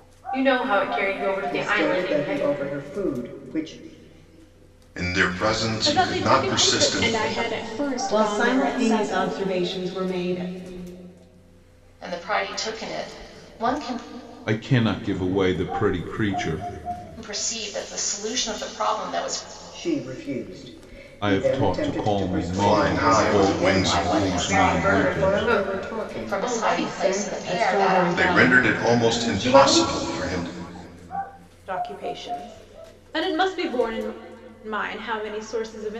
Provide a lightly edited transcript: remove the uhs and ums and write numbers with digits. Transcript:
You know how it carried you over to the island and bending over her food, which... In their presence, he could not persist in... And I had at first... While simultaneous observations were made... And the pride he took in it, one can... I cannot give away the pretty creature. ...perceive that the solution of the problem that was... She refused. I have taught to call me flying high with wings of wolves and from his hiding place in the air. They rendered it almost impossible for him to... Occupation. And it must be borne in mind how many sources of